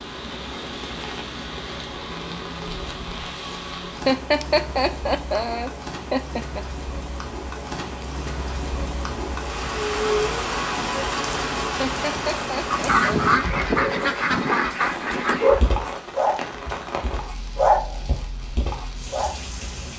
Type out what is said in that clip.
(no speech)